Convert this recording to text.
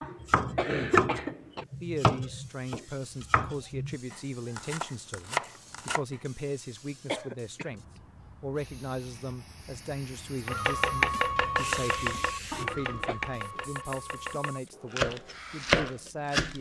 Fear these strange persons because he attributes evil intentions to them, because he compares his weakness with their strength, or recognizes them as dangerous to his existence, his safety, and freedom from pain. The impulse which dominates the world would prove a sad